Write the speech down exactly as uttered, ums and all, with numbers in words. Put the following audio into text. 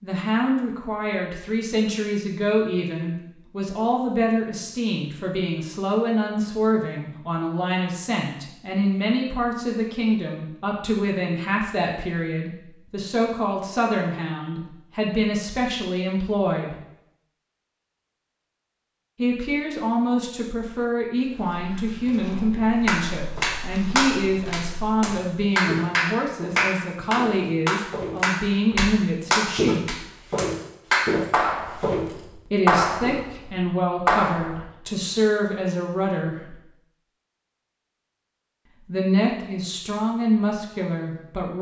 The hound required three centuries ago even was all the better esteemed for being slow and unswerving on a line of scent, and in many parts of the kingdom up to within half that period the so called Southern Hound had been especially employed. He appears almost to prefer equine to human companionship, and he is as fond of being among horses as the collie is of being in the midst of sheep. It is thick and well covered, to serve as a rudder. The neck is strong and muscular, but